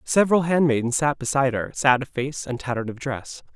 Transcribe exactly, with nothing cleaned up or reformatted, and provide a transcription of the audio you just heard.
Several handmaidens sat beside her, sad of face and tattered of dress.